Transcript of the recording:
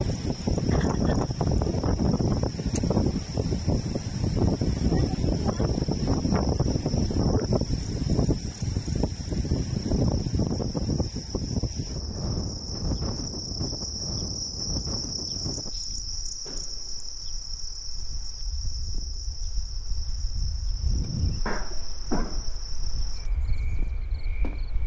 (no speech)